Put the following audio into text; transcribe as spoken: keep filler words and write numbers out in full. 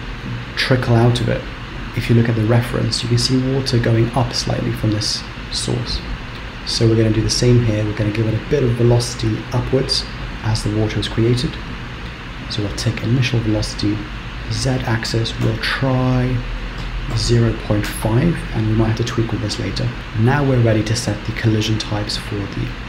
trickle out of it. If you look at the reference, you can see water going up slightly from this source. So we're going to do the same here. We're going to give it a bit of velocity upwards as the water is created. So we'll take initial velocity, z-axis, we'll try zero point five, and we might have to tweak with this later. Now we're ready to set the collision types for the